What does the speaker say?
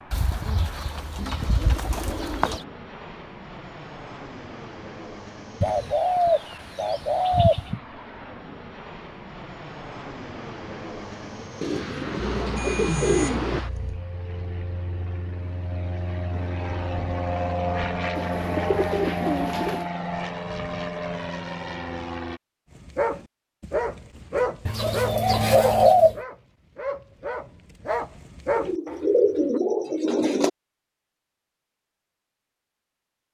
(no speech)